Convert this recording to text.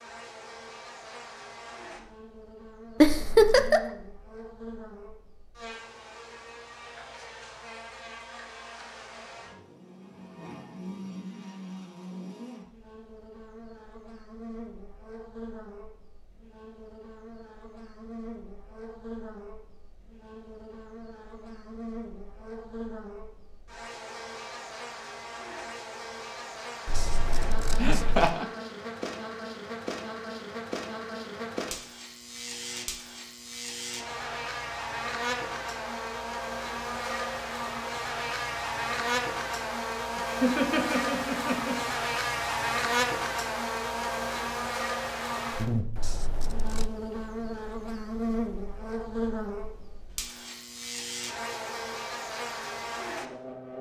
(no speech)